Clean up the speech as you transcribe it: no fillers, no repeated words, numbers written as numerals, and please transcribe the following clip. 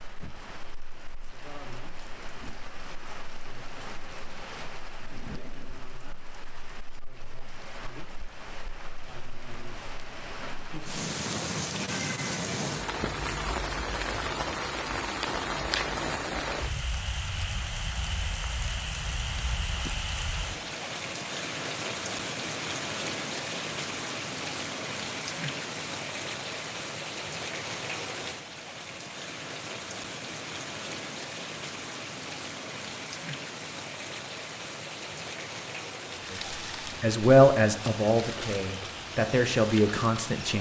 as well as of all decay, that there shall be a constant change.